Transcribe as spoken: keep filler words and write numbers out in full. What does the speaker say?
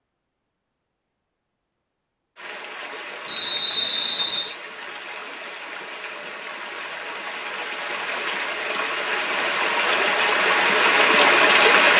(no speech)